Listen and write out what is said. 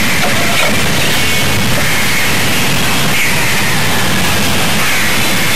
(no speech)